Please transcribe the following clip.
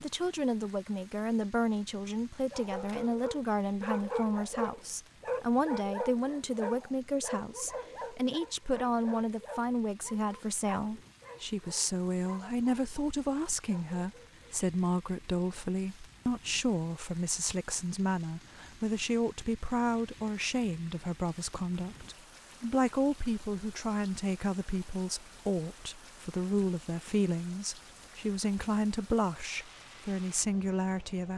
The children of the wigmaker and the Burney children played together in a little garden behind the farmer's house, and one day they went into the wigmaker's house, and each put on one of the fine wigs he had for sale. "She was so ill, I never thought of asking her," said Margaret dolefully, not sure from Mrs. Slickson's manner whether she ought to be proud or ashamed of her brother's conduct. Like all people who try and take other people's ought for the rule of their feelings, she was inclined to blush for any singularity of